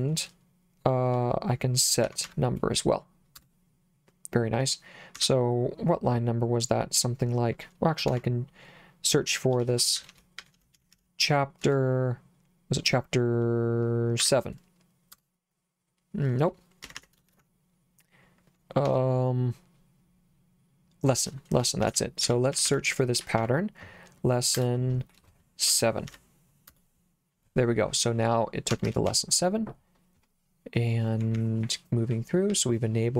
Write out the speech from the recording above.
And I can set number as well. Very nice. So what line number was that? Something like, well, actually I can search for this chapter. Was it chapter 7? Nope. Lesson, that's it. So let's search for this pattern. Lesson 7. There we go. So now it took me to lesson 7. And moving through, so we've enabled